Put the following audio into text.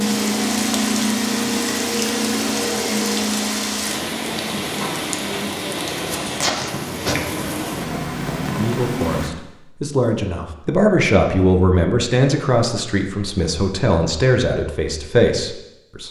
Forest is large enough. The barber shop, you will remember, stands across the street from Smith's Hotel and stares at it face to face.